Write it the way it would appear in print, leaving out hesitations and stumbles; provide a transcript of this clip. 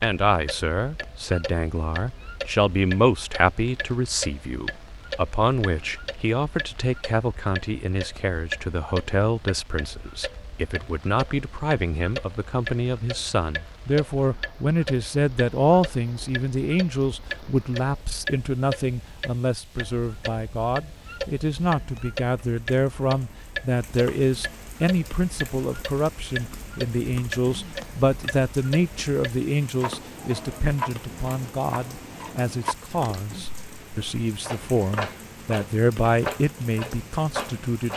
"And I, sir," said Danglars, "shall be most happy to receive you." Upon which he offered to take Cavalcanti in his carriage to the Hôtel des Princes, if it would not be depriving him of the company of his son. Therefore, when it is said that all things, even the angels, would lapse into nothing unless preserved by God, it is not to be gathered therefrom that there is any principle of corruption in the angels, but that the nature of the angels is dependent upon God as its cause receives the form, that thereby it may be constituted